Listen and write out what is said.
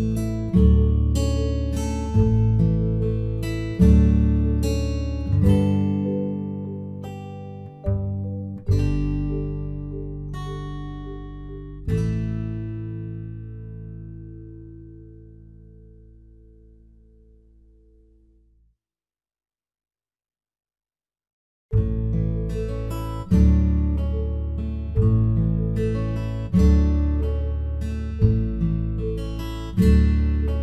(no speech)